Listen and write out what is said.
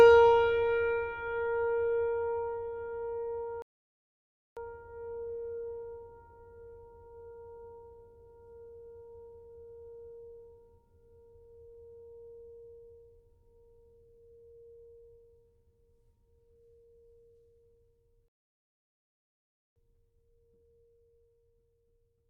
(no speech)